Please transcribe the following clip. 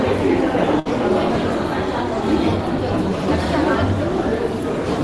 (no speech)